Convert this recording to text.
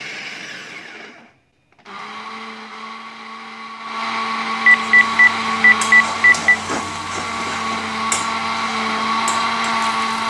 (no speech)